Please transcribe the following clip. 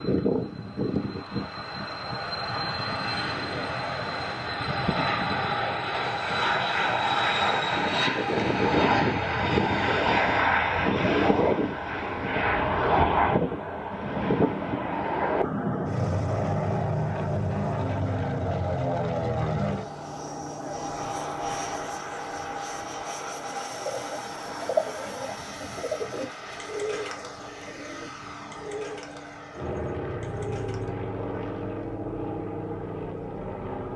(no speech)